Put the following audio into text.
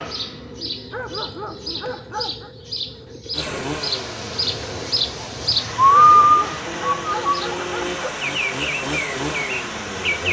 (no speech)